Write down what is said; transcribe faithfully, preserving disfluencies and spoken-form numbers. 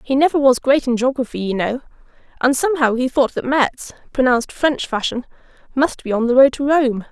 He never was great in geography, you know, and somehow he thought that Metz, pronounced French fashion, must be on the road to Rome.